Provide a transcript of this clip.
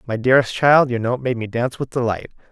My dearest child, your note made me dance with delight.